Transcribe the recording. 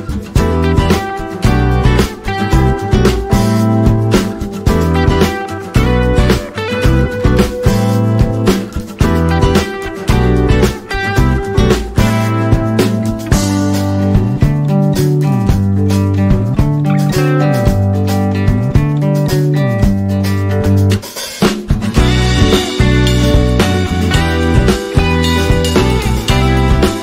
(no speech)